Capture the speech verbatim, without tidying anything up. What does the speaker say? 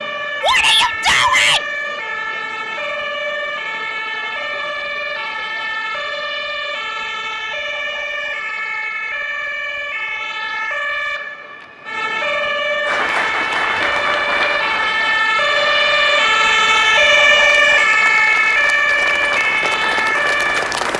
What are you doing?